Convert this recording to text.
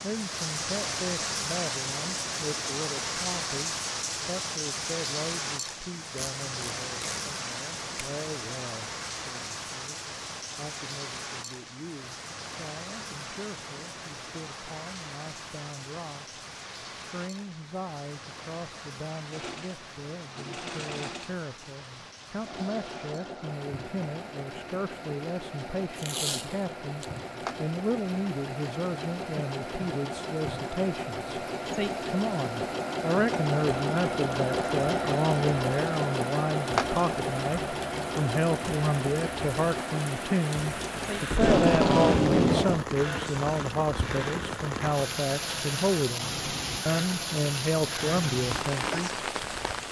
Then some catfish babbling with the little coffee. Buster's dead laid his feet down under there somewhere. Well, I could never forget you. So I wasn't careful. He stood upon an ice-bound rock, straining his eyes across the boundless vista of the mysterious terraces. Count Mestris and the lieutenant were scarcely less impatient than the captain, and little needed his urgent and repeated solicitations. Hey, come on. I reckon there's enough of that stuff along in there on the lines of pocket knife from Hell Columbia to Hartford Tune, the fat apple consumptives in all the hospitals from Halifax to Holyland, and Hell Columbia country.